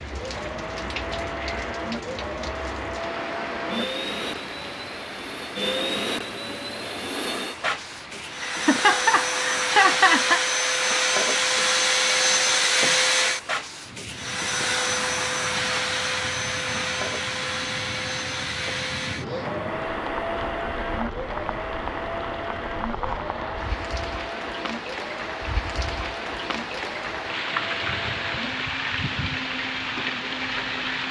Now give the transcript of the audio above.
(no speech)